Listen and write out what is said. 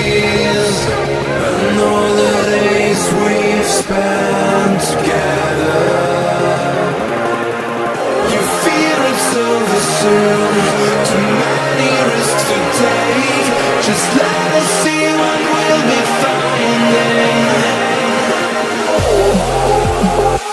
And all the days we've spent together, you feel it's over soon. Too many risks to take. Just let us see what we'll be finding.